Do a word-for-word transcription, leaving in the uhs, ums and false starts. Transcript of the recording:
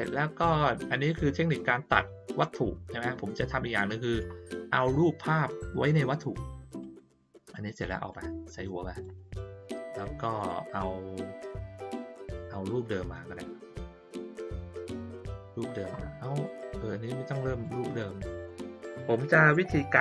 แล้วก็อันนี้คือเทคนิคการตัดวัตถุใช่ไหมผมจะทำอีกอย่างนึงคือเอารูปภาพไว้ในวัตถุอันนี้เสร็จแล้วเอาไปใส่หัวไปแล้วก็เอาเอารูปเดิมมาก็ได้รูปเดิมเอาเอออันนี้ไม่ต้องเริ่มรูปเดิมผมจะวิธีการ